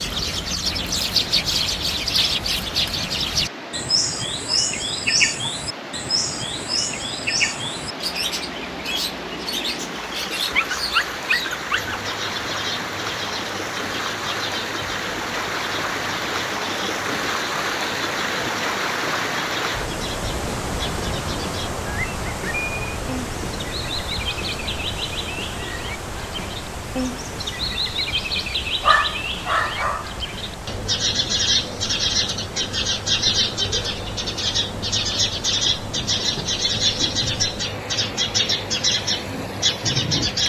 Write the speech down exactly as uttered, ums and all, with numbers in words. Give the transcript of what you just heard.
(no speech)